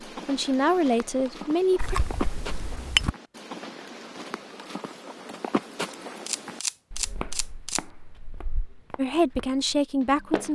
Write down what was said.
and she now related many Her head began shaking backwards and